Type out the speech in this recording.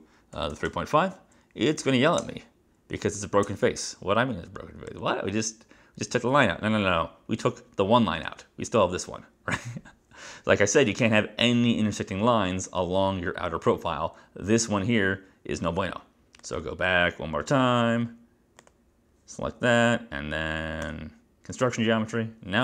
the 3.5, it's going to yell at me because it's a broken face. What I mean is broken face. What? We just took the line out. No. We took the one line out. We still have this one, right? Like I said, you can't have any intersecting lines along your outer profile. This one here is no bueno. So go back one more time, select that, and then construction geometry. Now